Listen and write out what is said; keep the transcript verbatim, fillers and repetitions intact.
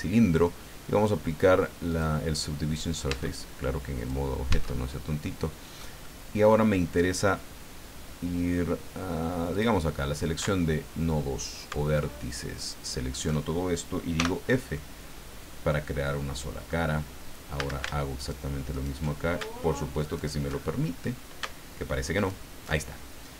cilindro y vamos a aplicar la, el Subdivision Surface, claro que en el modo objeto, no sea tontito. Y ahora me interesa ir a, digamos acá, la selección de nodos o vértices. Selecciono todo esto y digo F para crear una sola cara. Ahora hago exactamente lo mismo acá, por supuesto que si me lo permite, que parece que no, ahí está.